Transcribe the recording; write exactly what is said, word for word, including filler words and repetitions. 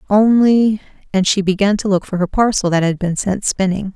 only, and she began to look for her parcel that had been sent spinning.